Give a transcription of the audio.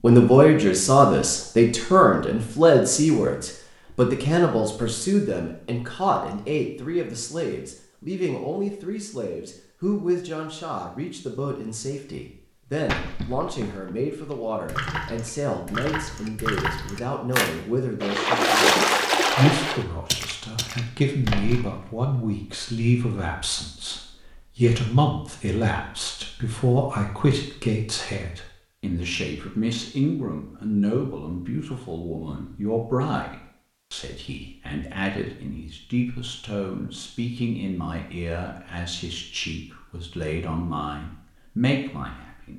When the voyagers saw this, they turned and fled seawards. But the cannibals pursued them and caught and ate 3 of the slaves, leaving only 3 slaves, who with Janshah reached the boat in safety. Then, launching her, made for the water, and sailed nights and days without knowing whither they should go. Mr. Rochester had given me but 1 week's leave of absence, yet a month elapsed before I quitted Gateshead. In the shape of Miss Ingram, a noble and beautiful woman, your bride, said he, and added in his deepest tone, speaking in my ear as his cheek was laid on mine, make my happiness